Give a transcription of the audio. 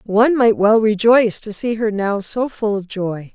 One might well rejoice to see her now so full of joy.